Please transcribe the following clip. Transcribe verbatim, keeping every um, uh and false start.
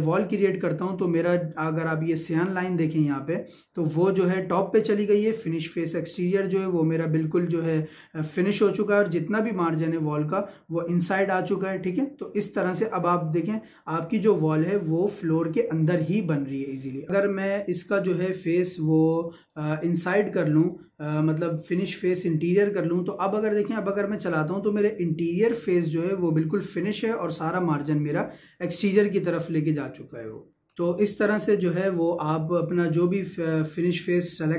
Wall create करता हूं तो मेरा अगर आप ये सियान लाइन देखें यहाँ पे तो वो जो है टॉप पे चली गई है। फिनिश फेस एक्सटीरियर जो है वो मेरा बिल्कुल जो है फिनिश हो चुका है और जितना भी मार्जिन है वॉल का वो इनसाइड आ चुका है। ठीक है, तो इस तरह से अब आप देखें आपकी जो वॉल है वो फ्लोर के अंदर ही बन रही है इजीली। अगर मैं इसका जो है फेस वो इनसाइड कर लूँ, मतलब फिनिश फेस इंटीरियर कर लूँ, तो अब अगर देखें अब अगर मैं चलाता हूँ तो मेरे इंटीरियर फेस जो है वो बिल्कुल फिनिश है और सारा मार्जिन मेरा एक्सटीरियर की तरफ लेके जा चुका है वो। तो इस तरह से जो है वो आप अपना जो भी फिनिश फेस सेलेक्ट